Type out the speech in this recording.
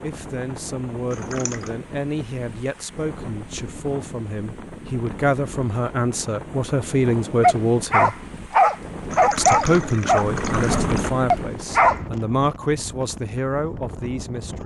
If then some word warmer than any he had yet spoken should fall from him, he would gather from her answer what her feelings were towards him. As to Popenjoy and as to the fireplace, and the Marquis was the hero of these mysteries.